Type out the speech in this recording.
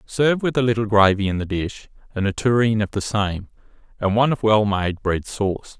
Serve with a little gravy in the dish, and a tureen of the same, and one of well-made bread sauce.